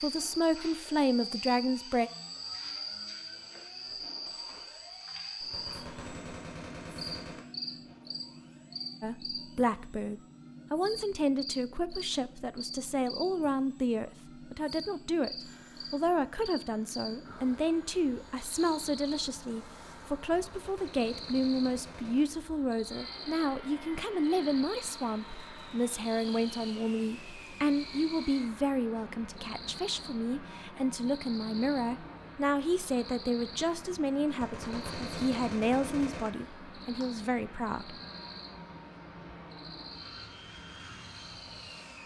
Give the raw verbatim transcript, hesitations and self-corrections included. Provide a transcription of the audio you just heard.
for the smoke and flame of the dragon's breath. Blackbird. I once intended to equip a ship that was to sail all around the earth, but I did not do it, although I could have done so, and then too I smell so deliciously, for close before the gate bloomed the most beautiful roses. Now you can come and live in my swamp, Miss Heron went on warmly, and you will be very welcome to catch fish for me and to look in my mirror. Now he said that there were just as many inhabitants as he had nails in his body, and he was very proud.